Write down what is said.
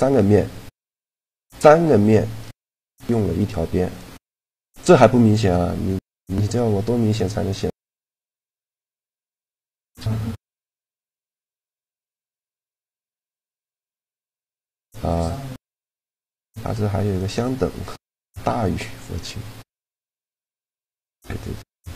3个面，3个面用了1条边，这还不明显啊？你这样我多明显才能写？啊，它这还有一个相等，大于父亲。对。